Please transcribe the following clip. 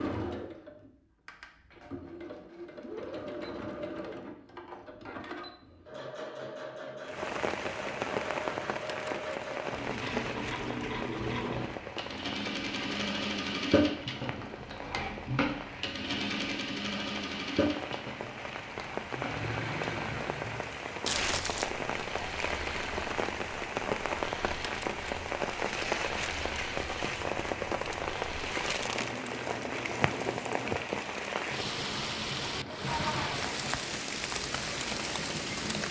(no speech)